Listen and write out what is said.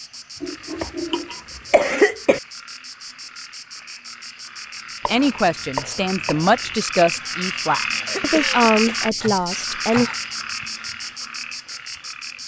Any question stands the much discussed E flat. It is armed at last, and